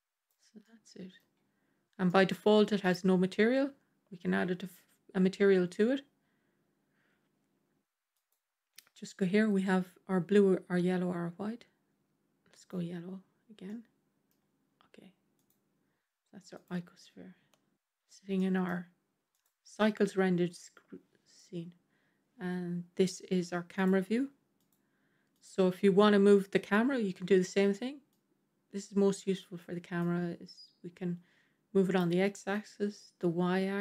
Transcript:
So that's it. And by default, it has no material. We can add a material to it. Just go here. We have our blue, our yellow, our white. Let's go yellow again. Okay. That's our icosphere sitting in our cycles rendered scene. And this is our camera view. So if you want to move the camera, you can do the same thing. This is most useful for the camera. Is we can move it on the x-axis, the y-axis.